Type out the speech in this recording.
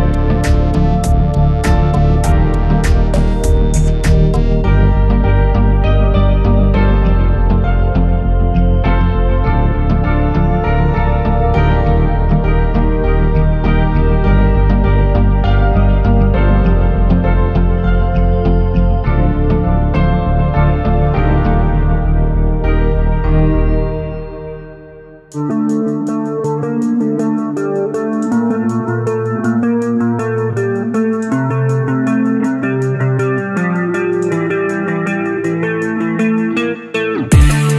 (no speech)